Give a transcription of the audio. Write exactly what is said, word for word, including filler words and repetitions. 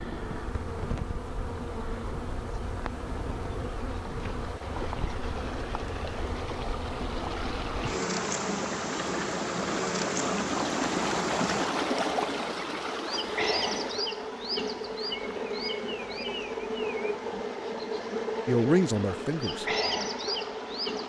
Your rings on their fingers.